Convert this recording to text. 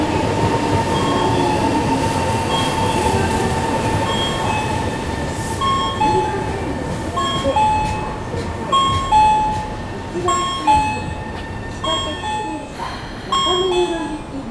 (no speech)